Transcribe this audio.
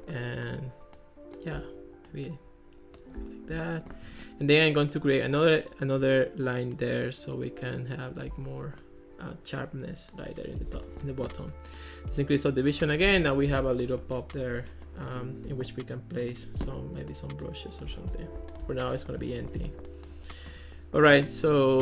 and yeah, maybe like that. And then I'm going to create another line there so we can have like more sharpness right there in the top, in the bottom. Let's increase subdivision again. Now we have a little pop there in which we can place maybe some brushes or something. For now it's going to be empty. All right, so